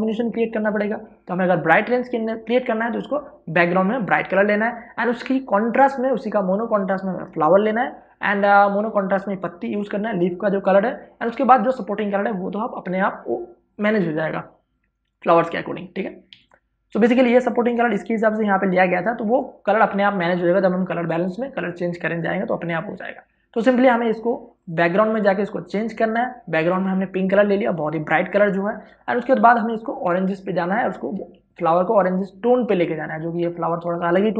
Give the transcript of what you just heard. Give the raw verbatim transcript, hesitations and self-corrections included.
Combination create करना पड़ेगा। तो हमें अगर ब्राइट रेंज क्रिएट करना है तो उसको बैकग्राउंड में ब्राइट कलर लेना है एंड उसकी कॉन्ट्रास्ट में उसी का मोनो कॉन्ट्रास्ट में फ्लावर लेना है एंड मोनो कॉन्ट्रास्ट में पत्ती यूज़ करना है, लीफ का जो कलर है एंड उसके बाद जो सपोर्टिंग कलर है वो तो आप अपने आप वो मैनेज हो जाएगा फ्लावर्स के अकॉर्डिंग, ठीक है। सो बेसिकली ये सपोर्टिंग कलर इसके हिसाब से यहाँ पे लिया गया था, तो वो कलर अपने आप मैनेज हो जाएगा। जब हम कलर बैलेंस में कलर चेंज करने जाएंगे तो अपने आप हो जाएगा। तो सिंपली हमें इसको बैकग्राउंड में जाके इसको चेंज करना है। बैकग्राउंड में हमने पिंक कलर ले लिया, बहुत ही ब्राइट कलर जो है, और उसके बाद हमें इसको ऑरेंजेस पे जाना है, उसको फ्लावर को ऑरेंजेस टोन पे लेके जाना है, जो कि ये फ्लावर थोड़ा सा अलग ही